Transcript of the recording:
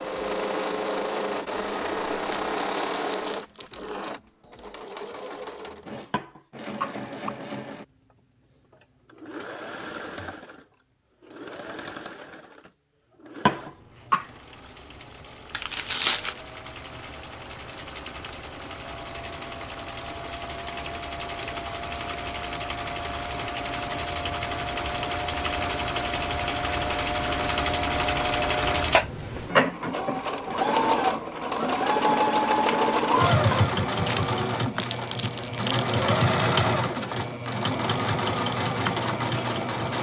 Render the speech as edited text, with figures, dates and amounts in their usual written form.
(no speech)